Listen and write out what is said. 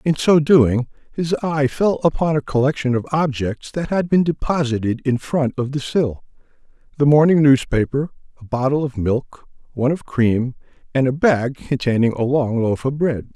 In so doing, his eye fell upon a collection of objects that had been deposited in front of the sill. The morning newspaper, a bottle of milk, one of cream, and a bag containing a long loaf of bread.